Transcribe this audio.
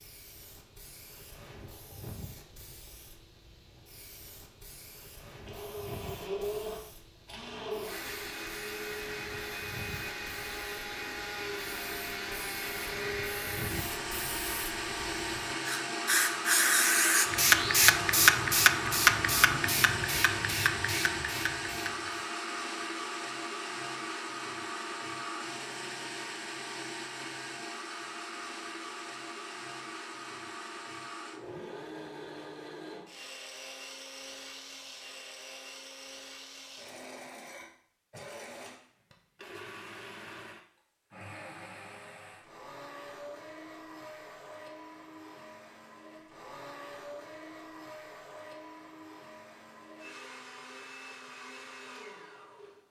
(no speech)